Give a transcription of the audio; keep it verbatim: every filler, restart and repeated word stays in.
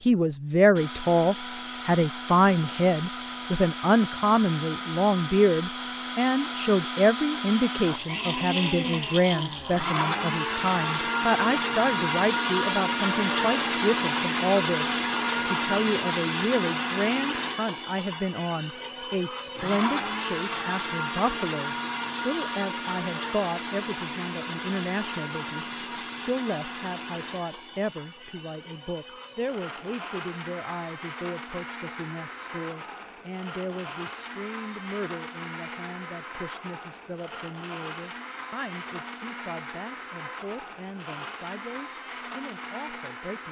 He was very tall, had a fine head with an uncommonly long beard, and showed every indication of having been a grand specimen of his kind. But I started to write you about something quite different from all this, to tell you of a really grand hunt I have been on, a splendid chase after buffalo. Little as I had thought ever to handle an international business, still less had I thought ever to write a book. There was hatred in their eyes as they approached us in that store, and there was restrained murder in the hand that pushed Missus Phillips and me over. Times it seesawed back and forth and then sideways in an awful breakneck